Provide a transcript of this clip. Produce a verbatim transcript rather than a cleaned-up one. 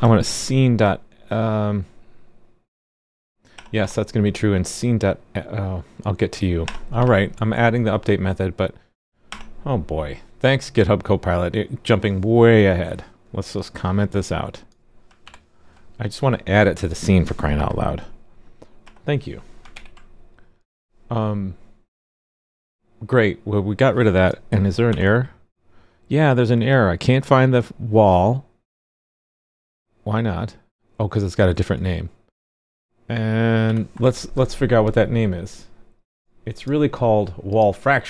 I want a scene dot, um, yes, that's going to be true, and scene dot, uh, I'll get to you. All right, I'm adding the update method, but, oh boy. Thanks, GitHub Copilot, it, jumping way ahead. Let's just comment this out. I just want to add it to the scene, for crying out loud. Thank you. Um, great, well, we got rid of that, and is there an error? Yeah, there's an error. I can't find the wall. Why not? Oh, because it's got a different name. And let's let's figure out what that name is. It's really called wall fraction.